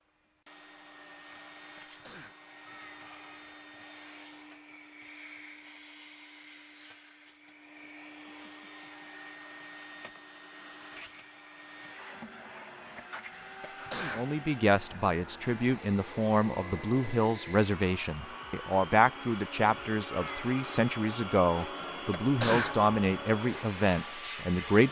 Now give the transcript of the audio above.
Only be guessed by its tribute in the form of the Blue Hills Reservation. Or back through the chapters of 3 centuries ago, the Blue Hills dominate every event, and the great